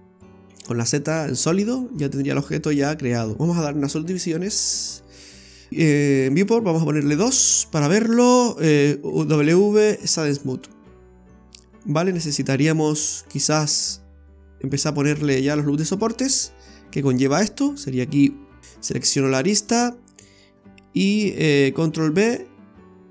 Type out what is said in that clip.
Con la Z en sólido ya tendría el objeto ya creado. Vamos a dar unas subdivisiones. En viewport vamos a ponerle 2 para verlo. W Sudden Smooth. Vale, necesitaríamos quizás empezar a ponerle ya los loops de soportes que conlleva esto. Sería aquí, selecciono la arista y control B